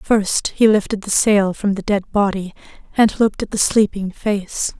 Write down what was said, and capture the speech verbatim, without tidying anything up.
First he lifted the sail from the dead body and looked at the sleeping face.